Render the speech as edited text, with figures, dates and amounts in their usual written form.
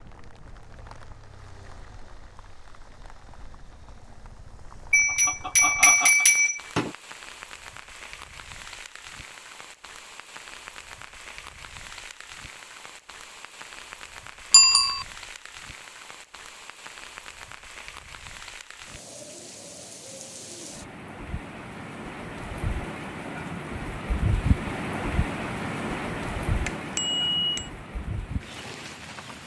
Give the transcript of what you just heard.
(no speech)